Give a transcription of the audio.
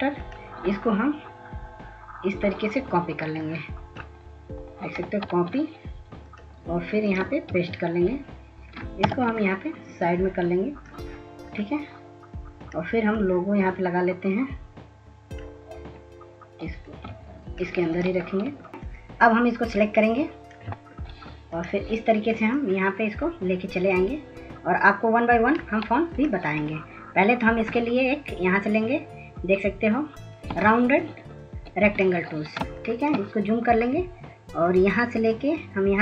इसको हम इस तरीके से कॉपी कर लेंगे, देख सकते हो कॉपी, और फिर यहाँ पे पेस्ट कर लेंगे। इसको हम यहाँ पे साइड में कर लेंगे, ठीक है। और फिर हम लोगो यहाँ पे लगा लेते हैं, इसके अंदर ही रखेंगे। अब हम इसको सिलेक्ट करेंगे और फिर इस तरीके से हम यहाँ पे इसको लेके चले आएंगे और आपको 1 बाय 1 हम फॉन्ट भी बताएंगे। पहले तो हम इसके लिए एक यहाँ से लेंगे, देख सकते हो राउंडेड रेक्टेंगल टूल्स, ठीक है। इसको जूम कर लेंगे और यहाँ से लेके हम यहाँ